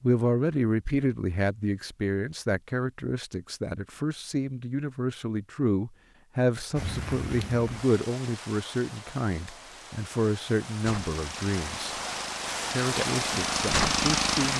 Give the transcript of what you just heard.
We've already repeatedly had the experience that characteristics that at first seemed universally true have subsequently held good only for a certain kind and for a certain number of dreams. Characteristics that at first seemed